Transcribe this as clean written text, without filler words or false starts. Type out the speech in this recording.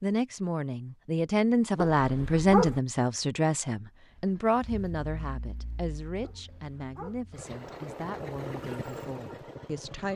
The next morning, the attendants of Aladdin presented themselves to dress him, and brought him another habit, as rich and magnificent as that one the day before. His